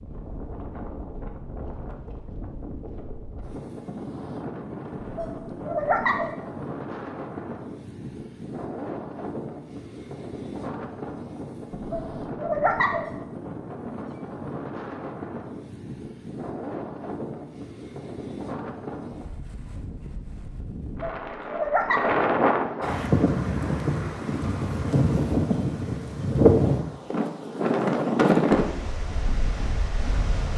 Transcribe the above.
(no speech)